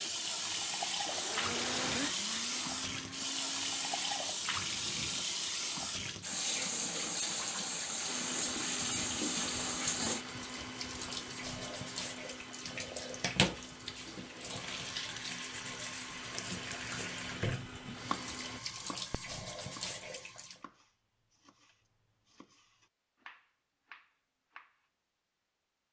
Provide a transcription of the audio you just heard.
(no speech)